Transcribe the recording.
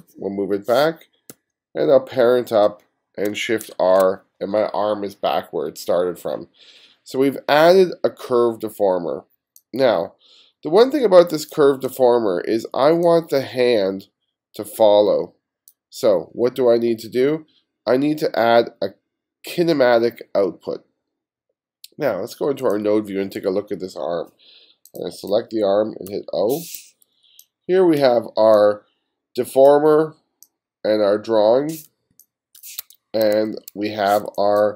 We'll move it back, and I'll parent up and Shift R, and my arm is back where it started from. So we've added a curve deformer. Now, the one thing about this curve deformer is I want the hand to follow. So what do I need to do? I need to add a kinematic output. Now, let's go into our node view and take a look at this arm. I'm going to select the arm and hit O. Here we have our deformer and our drawing, and we have our